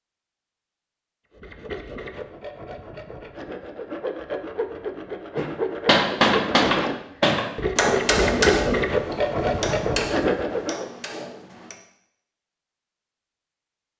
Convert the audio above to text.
(no speech)